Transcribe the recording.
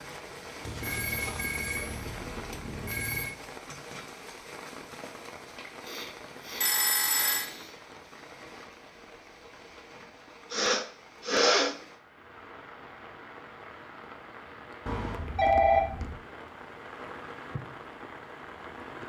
(no speech)